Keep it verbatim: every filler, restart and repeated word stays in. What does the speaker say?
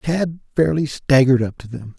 Tad fairly staggered up to them.